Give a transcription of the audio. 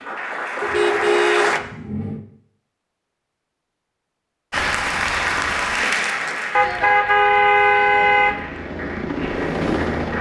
(no speech)